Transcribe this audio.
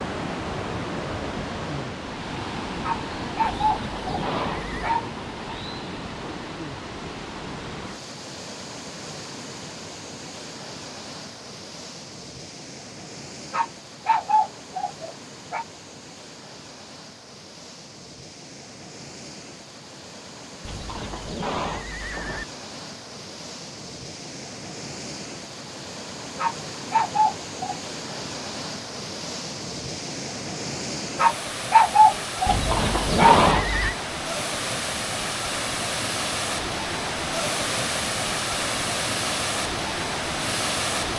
(no speech)